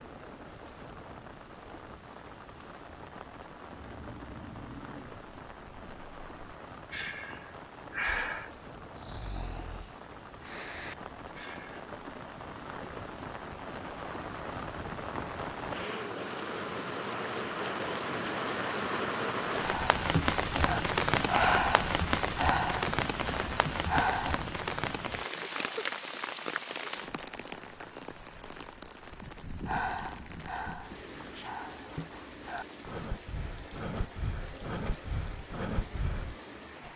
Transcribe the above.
(no speech)